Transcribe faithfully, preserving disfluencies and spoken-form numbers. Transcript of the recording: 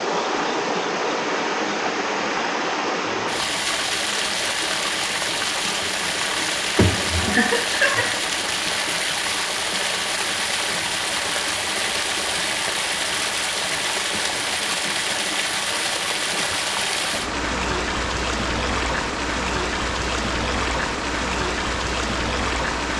(no speech)